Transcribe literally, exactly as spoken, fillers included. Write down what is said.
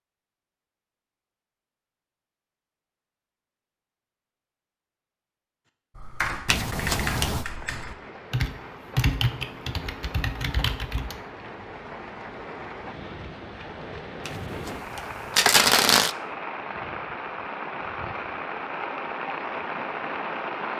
(no speech)